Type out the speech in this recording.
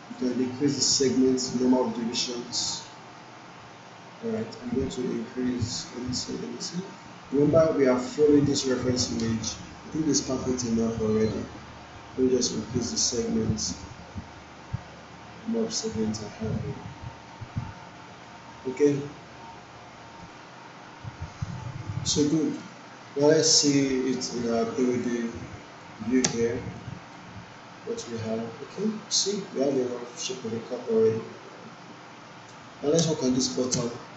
Then decrease the segments, number of divisions. Alright, I'm going to increase. Let me see. Remember, we are following this reference image. I think it's perfect enough already. Let me just increase the segments. Number of segments I have here. Okay. So good. Now let's see it in our 3D view here. What we have. Okay. See, we have a rough shape of the cup already. Now let's work on this bottom.